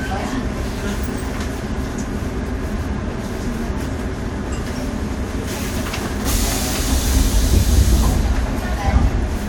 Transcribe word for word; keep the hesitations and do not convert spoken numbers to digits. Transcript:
(no speech)